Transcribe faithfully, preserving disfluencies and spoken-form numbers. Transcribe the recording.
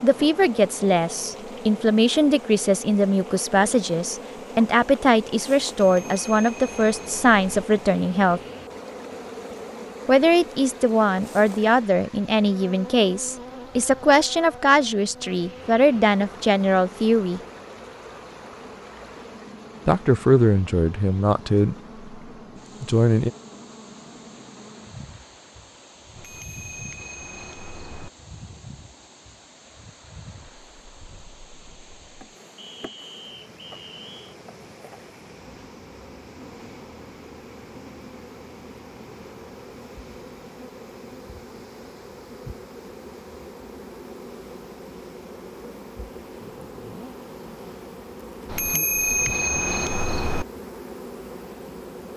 The fever gets less, inflammation decreases in the mucous passages, and appetite is restored as one of the first signs of returning health. Whether it is the one or the other in any given case is a question of casuistry rather than of general theory. Doctor further enjoined him not to join in.